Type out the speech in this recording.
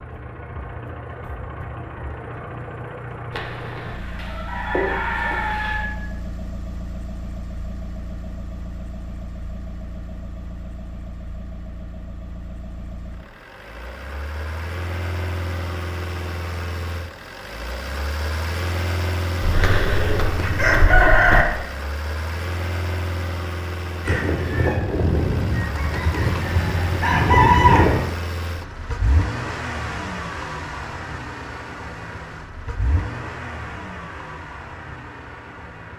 (no speech)